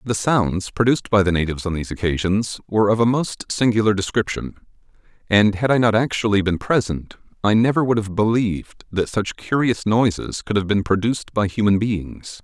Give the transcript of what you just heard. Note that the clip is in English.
The sounds produced by the natives on these occasions were of a most singular description, and had I not actually been present, I never would have believed that such curious noises could have been produced by human beings.